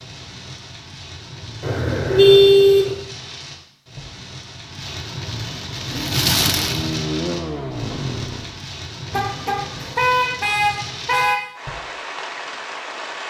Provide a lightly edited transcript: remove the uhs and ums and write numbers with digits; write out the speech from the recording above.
(no speech)